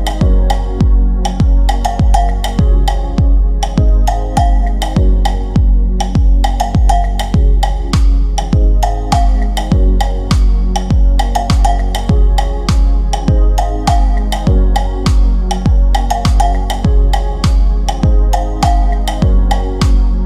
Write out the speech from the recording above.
(no speech)